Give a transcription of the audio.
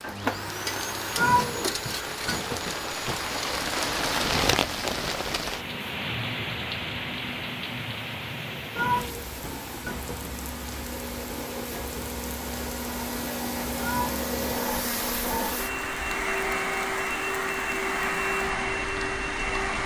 (no speech)